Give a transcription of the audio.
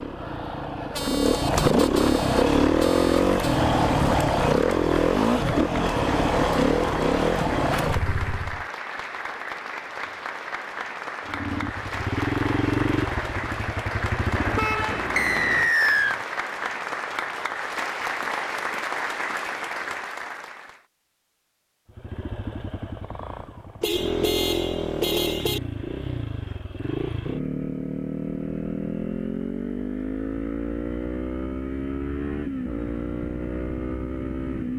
(no speech)